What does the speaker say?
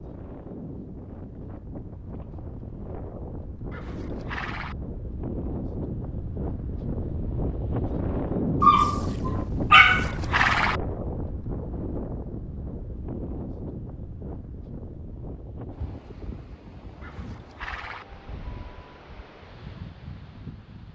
(no speech)